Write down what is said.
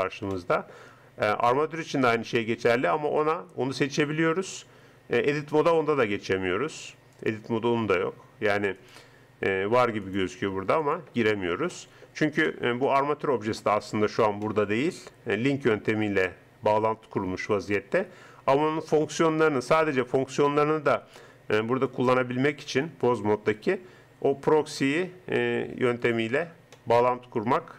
karşımızda. Armatür için de aynı şey geçerli ama onu seçebiliyoruz. Edit moda onda da geçemiyoruz. Edit moda onun da yok. Yani var gibi gözüküyor burada ama giremiyoruz. Çünkü bu armatür objesi de aslında şu an burada değil. Link yöntemiyle bağlantı kurulmuş vaziyette. Ama onun fonksiyonlarını, sadece fonksiyonlarını da burada kullanabilmek için POS moddaki o proxy yöntemiyle bağlantı kurmak